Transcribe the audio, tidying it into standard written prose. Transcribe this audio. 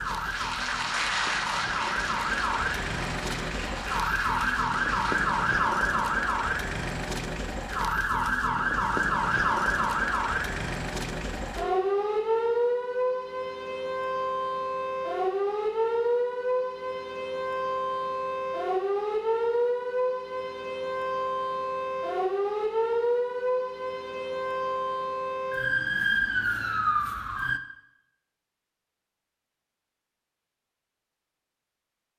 (no speech)